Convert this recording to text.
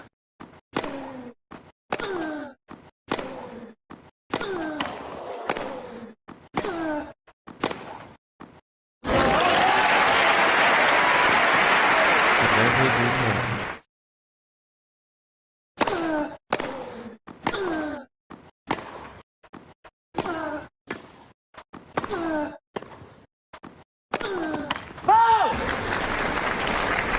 (no speech)